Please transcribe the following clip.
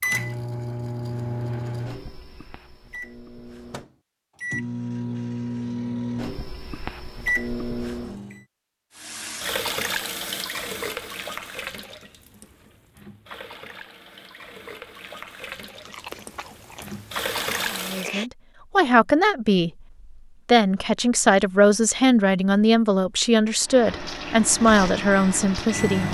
Why, how can that be? Then, catching sight of Rosa's handwriting on the envelope, she understood, and smiled at her own simplicity.